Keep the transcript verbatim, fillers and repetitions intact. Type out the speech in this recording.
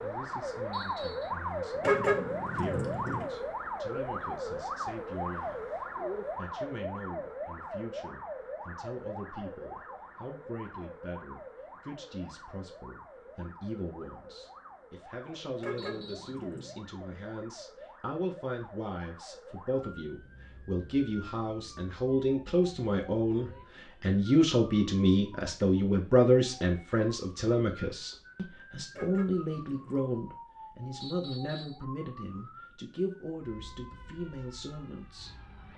This is humanity and mercy. Fear which Telemachus has saved your life, that you may know in the future and tell other people how greatly better good deeds prosper than evil ones. If heaven shall deliver the suitors into my hands, I will find wives for both of you, will give you house and holding close to my own, and you shall be to me as though you were brothers and friends of Telemachus. He has only lately grown, and his mother never permitted him to give orders to the female servants.